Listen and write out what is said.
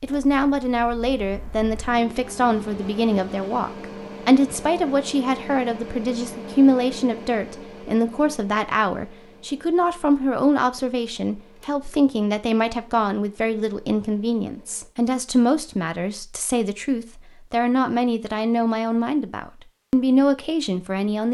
It was now but an hour later than the time fixed on for the beginning of their walk, and in spite of what she had heard of the prodigious accumulation of dirt in the course of that hour, she could not from her own observation help thinking that they might have gone with very little inconvenience. And as to most matters, to say the truth, there are not many that I know my own mind about, and be no occasion for any on